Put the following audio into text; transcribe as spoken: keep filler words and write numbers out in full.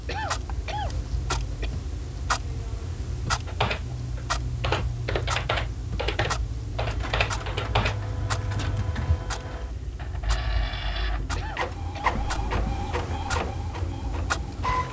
(no speech)